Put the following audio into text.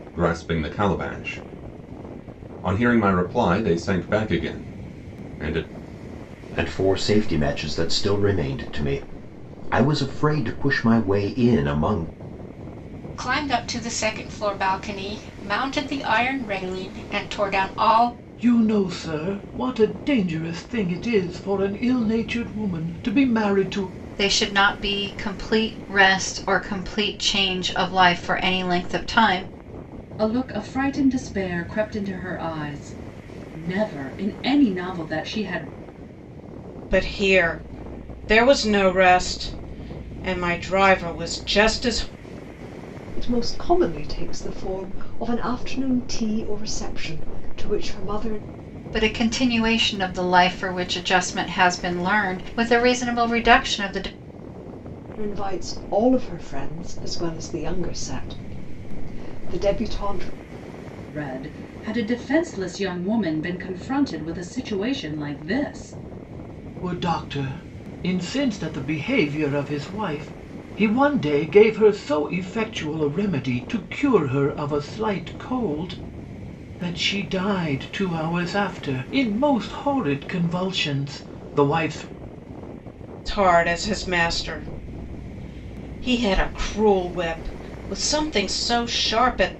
grasping the calabash. On hearing my reply, they sank back again, and 4 safety matches that still remained to me. I was afraid to push my way in among. Climbed up to the 2nd floor balcony, mounted the iron railing, and tore down all. You know, sir, what a dangerous thing it is for an ill-natured woman to be married to. They should not be complete rest or complete change of life for any length of time. A look of frightened despair crept into her eyes. Never in any novel that she had. But here, there was no rest, and my driver was just as. It most commonly takes the form of an afternoon tea or reception, to which her mother. But a continuation of the life for which adjustment has been learned, with a reasonable reduction of the. Invites all of her friends, as well as the younger set. The debutante read, had a defenseless young woman been confronted with a situation like this? Our doctor, incensed at the behavior of his wife, he one day gave her so effectual a remedy to cure her of a slight cold, that she died 2 hours after, in most horrid convulsions. The wife. Hard as his master. He had a cruel whip, with something so sharp at.